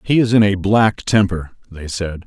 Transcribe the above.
"He is in a black temper," they said.